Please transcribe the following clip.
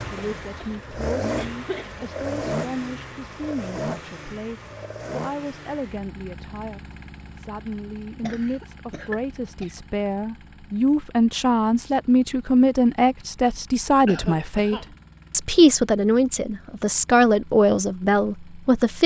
He looked at me closely, as though astonished to see me in such a place, for I was elegantly attired. Suddenly, in the midst of greatest despair, youth and chance led me to commit an act that decided my fate. Peace with that anointed of the scarlet oils of Bel, with the